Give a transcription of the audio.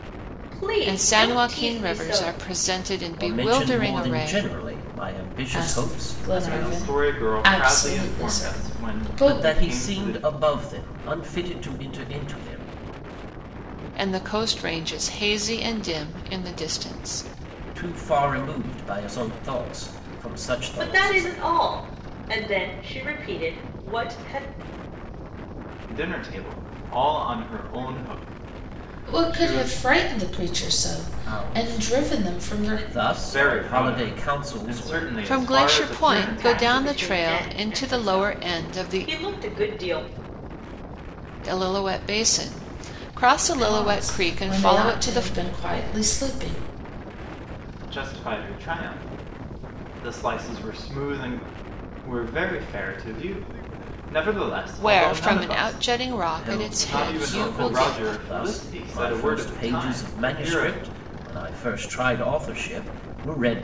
and San Joaquin rivers are presented in bewildering array. Generally, my ambitious hopes. Absolutely so. But that he seemed above them, unfitted to enter into them. And the coast ranges hazy and dim in the distance. Too far removed by his own thoughts from such thoughts. But that isn't all. And then she repeated what had... Dinner table, all on her own hook. What could have frightened the preachers so, and driven them from their... Thus, holiday councils... From Glacier Point, go down the trail into the lower end of the... He looked a good deal. The Lillooet Basin. Cross the Lillooet Creek and follow it to the... been quietly sleeping. Justified her triumph. The slices were smooth and were very fair to view. Nevertheless, where from an outjutting rock at its head you will Roger Felicity said a word of pages of manuscript, when I first tried authorship, were read